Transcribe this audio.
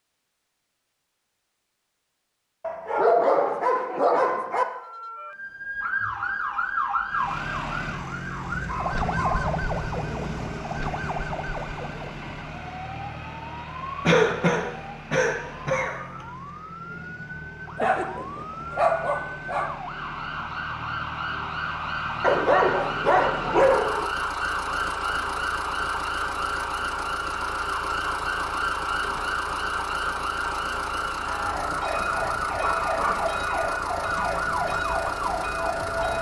(no speech)